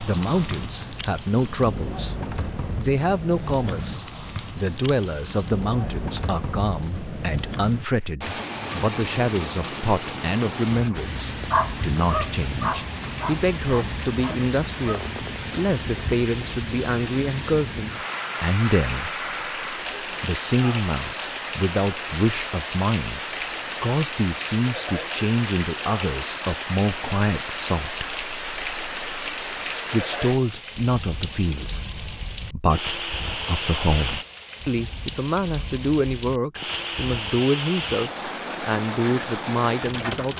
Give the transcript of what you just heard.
The mountains have no troubles. They have no commerce. The dwellers of the mountains are calm and unfretted, but the shadows of thought and of remembrance do not change. He begged her to be industrious, lest his parents should be angry and curse him. And then, the Singing Mouse, without wish of mine, caused these scenes to change into others of more quiet sort, which told not of the fields, but of the home. If a man has to do any work, he must do it himself, and do it with might and without